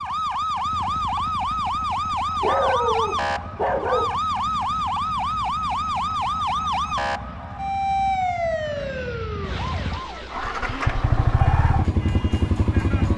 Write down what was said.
(no speech)